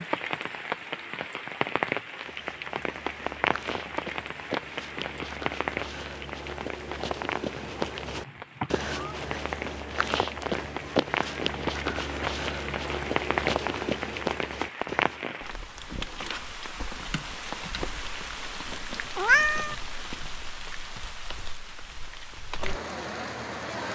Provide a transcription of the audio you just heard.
(no speech)